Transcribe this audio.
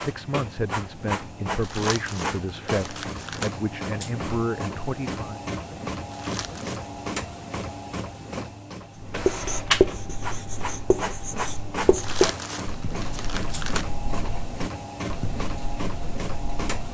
6 months had been spent in preparation for this fête, at which an emperor and 25...